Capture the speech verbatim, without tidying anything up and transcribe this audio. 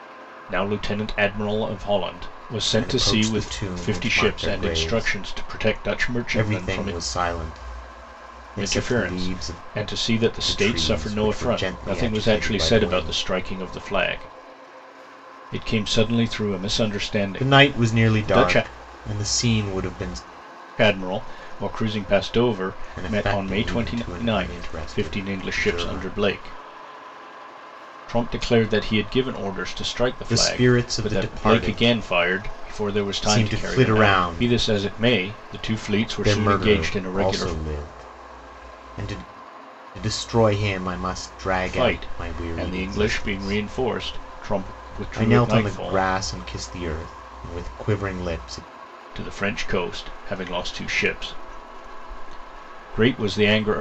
now Lieutenant Admiral of Holland, was sent to sea with fifty ships and graves. instructions to protect Dutch merchantmen Everything from was silent. interference, and to see that the state suffered no affront. Nothing was actually said about the striking of the flag. It came suddenly through a misunderstanding. The night was nearly dark, Dutch and the scene would have been... Admiral, while cruising past Dover, met on May twenty-ninth fifteen English ships under Blake. Tromp declared that he had given orders to strike the flag, the spirits of but the that Blake again fired before there was time to, to carry flit it around. Be this as it may, the two fleets were soon engaged in a regular and to, to destroy him I must drag fight, out my weary and the English existence. Being reinforced, Tromp withdrew I knelt on the grass and kissed the earth, and with quivering lips to the French coast, having lost two ships. Great was the anger